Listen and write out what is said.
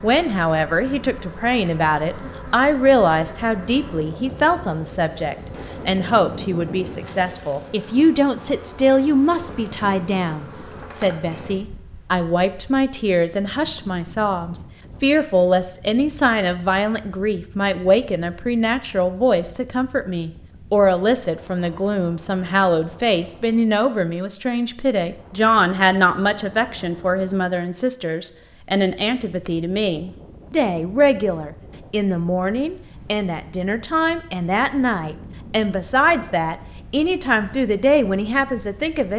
When, however, he took to praying about it, I realized how deeply he felt on the subject, and hoped he would be successful. "If you don't sit still, you must be tied down," said Bessie. I wiped my tears and hushed my sobs, fearful lest any sign of violent grief might waken a preternatural voice to comfort me, or elicit from the gloom some hallowed face bending over me with strange pity. John had not much affection for his mother and sisters, and an antipathy to me. Day regular, in the morning, and at dinner time, and at night, and besides that, any time through the day when he happens to think of it,